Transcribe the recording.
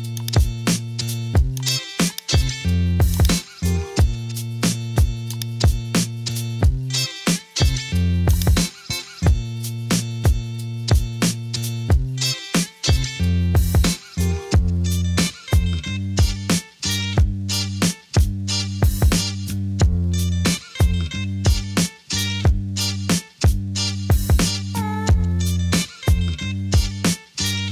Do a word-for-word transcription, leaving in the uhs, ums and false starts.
(no speech)